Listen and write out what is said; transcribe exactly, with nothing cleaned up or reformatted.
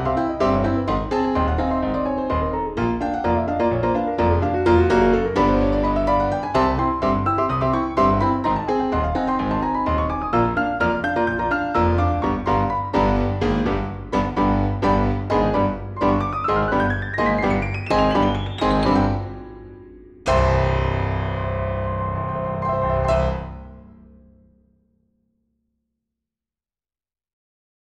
(no speech)